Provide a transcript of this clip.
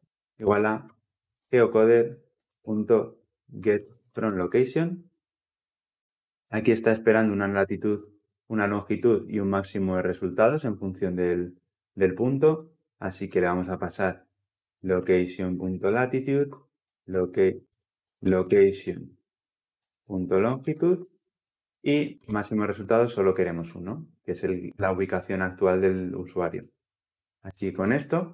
Y voilà, geocoder.getFromLocation. Aquí está esperando una latitud, una longitud y un máximo de resultados en función del punto. Así que le vamos a pasar location.latitude, location.longitud y máximo de resultados solo queremos uno, que es la ubicación actual del usuario. Así con esto